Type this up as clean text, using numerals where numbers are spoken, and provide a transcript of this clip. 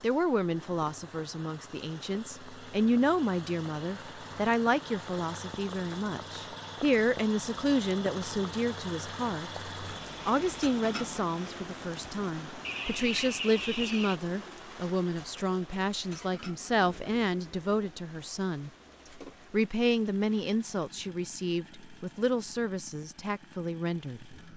There were women philosophers amongst the ancients, and you know, my dear mother, that I like your philosophy very much." Here, in the seclusion that was so dear to his heart, Augustine read the Psalms for the first time. Patricius lived with his mother, a woman of strong passions like himself and devoted to her son, repaying the many insults she received with little services tactfully rendered.